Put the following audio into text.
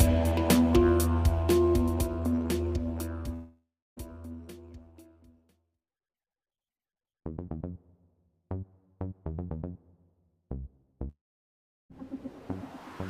(no speech)